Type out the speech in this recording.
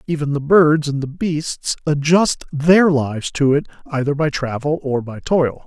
Even the birds and the beasts adjust their lives to it, either by travel or by toil.